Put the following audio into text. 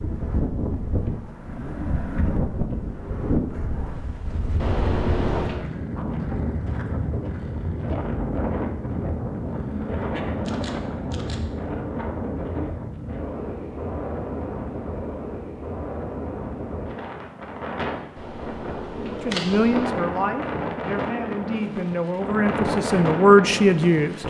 Millions were life, there had indeed been no overemphasis in the words she had used.